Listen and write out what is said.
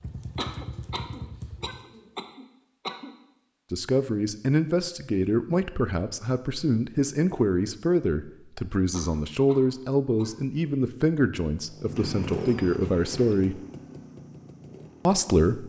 discoveries, an investigator might perhaps have pursued his inquiries further, to bruises on the shoulders, elbows, and even the finger joints of the central figure of our story. Hostler